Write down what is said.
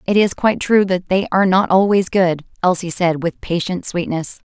"It is quite true that they are not always good," Elsie said with patient sweetness.